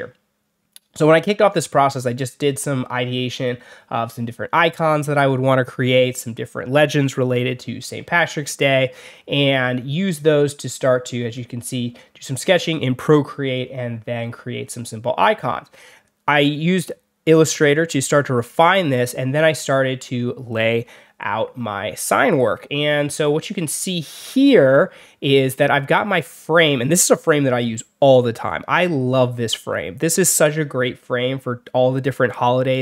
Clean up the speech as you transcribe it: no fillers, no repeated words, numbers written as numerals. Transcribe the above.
So when I kicked off this process, I just did some ideation of some different icons that I would want to create, some different legends related to St. Patrick's Day, and use those to start to, as you can see, do some sketching in Procreate and then create some simple icons. I used Illustrator to start to refine this, and then I started to lay out my sign work. And so what you can see here is that I've got my frame, and this is a frame that I use all the time. I love this frame. This is such a great frame for all the different holidays